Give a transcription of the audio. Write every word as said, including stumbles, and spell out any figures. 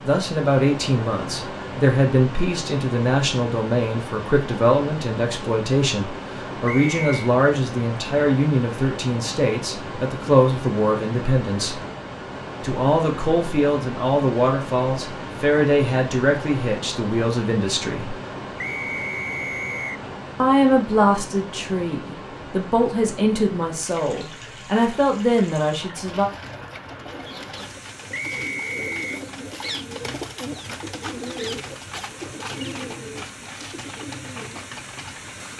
Thus, in about eighteen months, there had been pieced into the national domain for quick development and exploitation a region as large as the entire Union of thirteen states at the close of the War of Independence. To all the coal fields and all the waterfalls, Faraday had directly hitched the wheels of industry. I am a blasted tree. The bolt has entered my soul, and I felt then that I should survive.